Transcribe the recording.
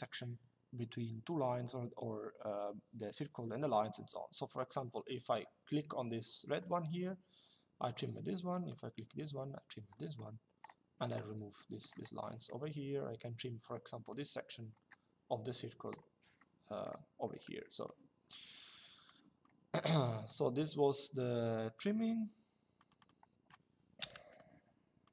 intersection between two lines or the circle and the lines and so on. So for example, if I click on this red one here, I trim this one. If I click this one, I trim this one, and I remove these lines. Over here I can trim, for example, this section of the circle over here. So so this was the trimming.